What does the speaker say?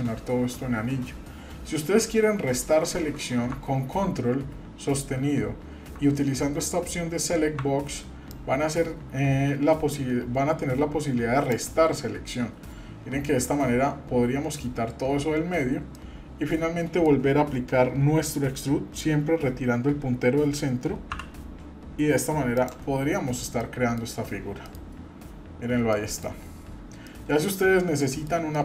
tener todo esto en anillo. Si ustedes quieren restar selección con control sostenido y utilizando esta opción de select box, van a tener la posibilidad de restar selección. Miren que de esta manera podríamos quitar todo eso del medio y finalmente volver a aplicar nuestro extrude, siempre retirando el puntero del centro, y de esta manera podríamos estar creando esta figura. Mírenlo, ahí está. Ya si ustedes necesitan una